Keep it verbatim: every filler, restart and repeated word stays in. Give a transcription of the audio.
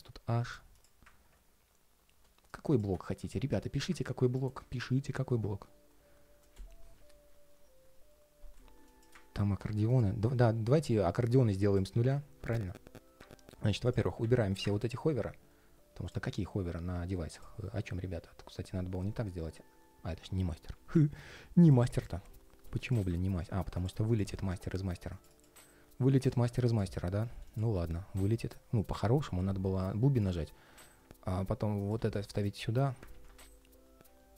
Тут H. Какой блок хотите? Ребята, пишите, какой блок. Пишите, какой блок. Там аккордеоны. Да, давайте аккордеоны сделаем с нуля. Правильно? Значит, во-первых, убираем все вот эти ховеры. Потому что какие ховеры на девайсах? О чем, ребята? Это, кстати, надо было не так сделать. А, это же не мастер. Не мастер-то. Почему, блин, не мастер? А, потому что вылетит мастер из мастера. Вылетит мастер из мастера, да? Ну ладно, вылетит. Ну, по-хорошему, надо было бубен нажать. А потом вот это вставить сюда.